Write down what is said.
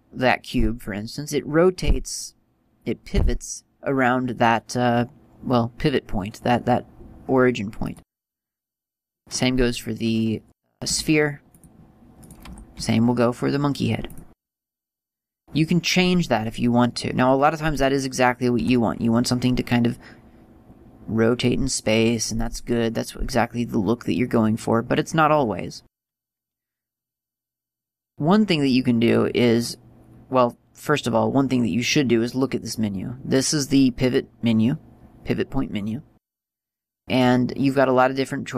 that cube, for instance, it rotates, it pivots around that, well, pivot point, that origin point. Same goes for the sphere. Same will go for the monkey head. You can change that if you want to. Now, a lot of times that is exactly what you want. You want something to kind of rotate in space, and that's good. That's exactly the look that you're going for, but it's not always. One thing that you can do is, well, first of all, one thing that you should do is look at this menu. This is the pivot menu, pivot point menu, and you've got a lot of different choices.